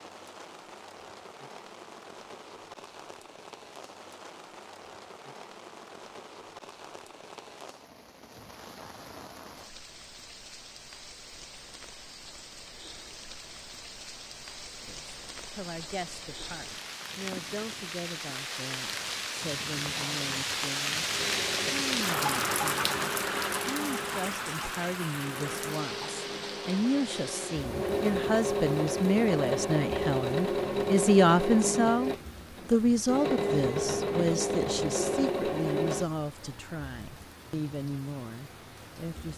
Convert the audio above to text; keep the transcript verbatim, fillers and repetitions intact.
Till our guests depart. Now, don't forget about that, said one of the men squirrels. You trust in pardon me this once, and you shall see. Your husband was merry last night, Helen. Is he often so? The result of this was that she secretly resolved to try, leave any more. After